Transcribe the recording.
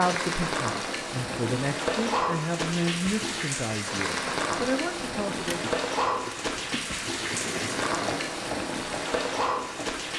about to pick up, and for the next week I have a magnificent idea, but I want to talk about